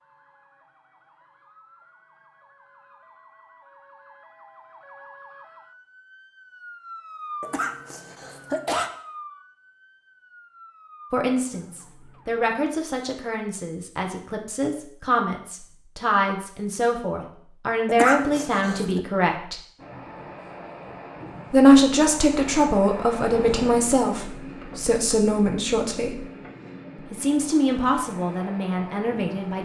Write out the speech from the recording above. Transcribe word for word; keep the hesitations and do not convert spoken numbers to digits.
For instance, the records of such occurrences as eclipses, comets, tides, and so forth are invariably found to be correct. Then I shall just take the trouble of admitting myself, said Sir Norman shortly. It seems to me impossible that a man enervated by